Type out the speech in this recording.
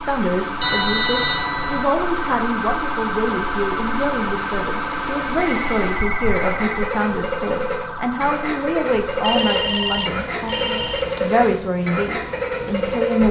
Thunders, adhesive, you've always had a wonderful way with you in dealing with birds. He was very sorry to hear of Mr. Saunders' story, and how he lay awake all night in London, very sorry indeed, in carrying